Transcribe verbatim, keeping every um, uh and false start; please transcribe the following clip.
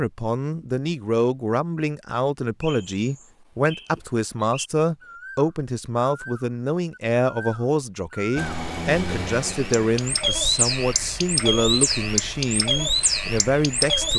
Thereupon, the Negro, grumbling out an apology, went up to his master, opened his mouth with the knowing air of a horse jockey, and adjusted therein a somewhat singular-looking machine in a very dexterous